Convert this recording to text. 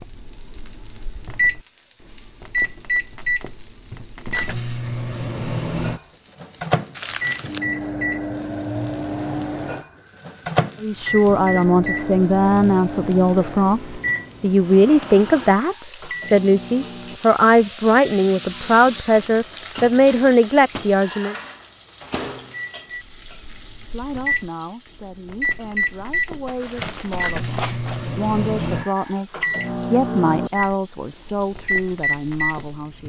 Are you sure I don't want to sing then? Answered the older frog. Do you really think of that? Said Lucy, her eyes brightening with a proud pleasure that made her neglect the argument. Slide off now, said he, and drive away the smaller one. Wondered the broadness, yet my arrows were so true that I marvel how she